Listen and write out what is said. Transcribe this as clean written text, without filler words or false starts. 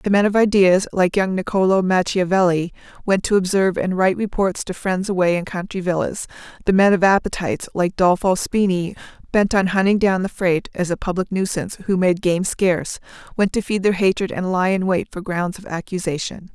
The men of ideas, like young Niccolò Machiavelli, went to observe and write reports to friends away in country villas. The men of appetites, like Dolfo Spini, bent on hunting down the freight as a public nuisance who made game scarce, went to feed their hatred and lie in wait for grounds of accusation.